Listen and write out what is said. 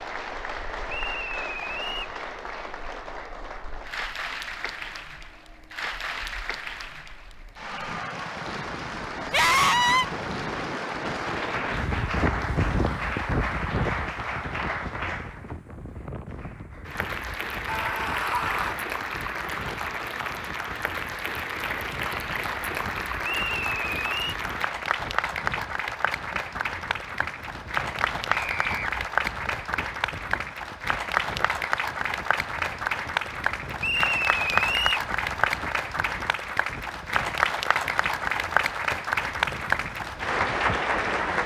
(no speech)